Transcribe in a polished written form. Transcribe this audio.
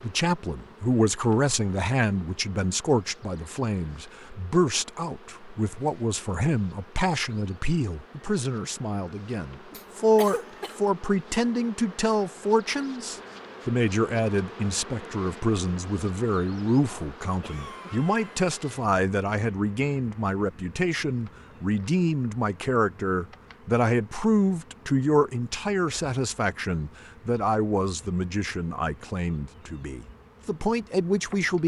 The chaplain, who was caressing the hand which had been scorched by the flames, burst out with what was for him a passionate appeal. The prisoner smiled again. For pretending to tell fortunes? The major added, Inspector of Prisons, with a very rueful countenance. You might testify that I had regained my reputation, redeemed my character, that I had proved to your entire satisfaction that I was the magician I claimed to be. The point at which we shall be